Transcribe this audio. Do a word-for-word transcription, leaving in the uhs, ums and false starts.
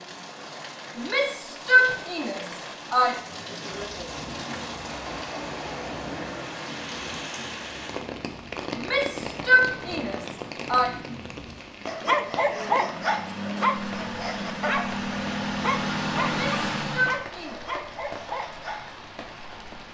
Mister Penis, I... Mister Penis, I... Mister Penis.